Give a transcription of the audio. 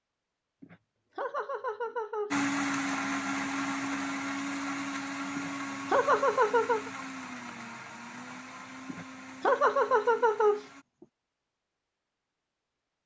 (no speech)